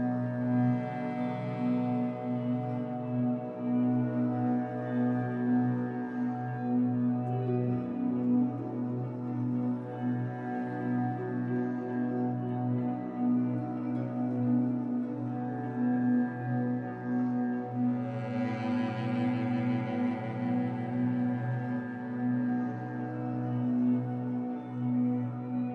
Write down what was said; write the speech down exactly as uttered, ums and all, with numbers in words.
(no speech)